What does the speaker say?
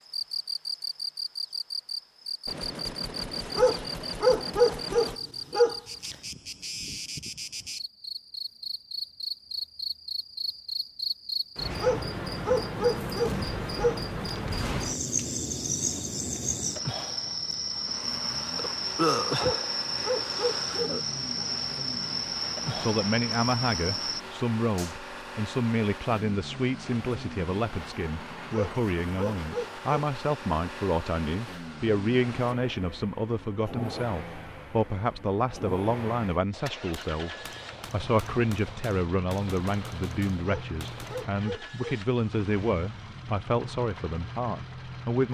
So that many Amahagger, some robed, and some merely clad in the sweet simplicity of a leopard skin, were hurrying along. I myself might, for aught I knew, be a reincarnation of some other forgotten self, or perhaps the last of a long line of ancestral selves. I saw a cringe of terror run along the rank of the doomed wretches, and, wicked villains as they were, I felt sorry for them hard, and with